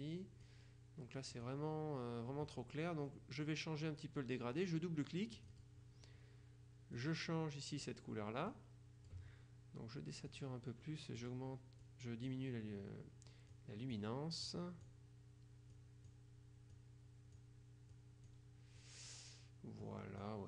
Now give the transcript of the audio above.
Donc là c'est vraiment trop clair, donc je vais changer un petit peu le dégradé, je double-clique, je change ici cette couleur là, donc je désature un peu plus, je diminue la luminance, voilà, ouais.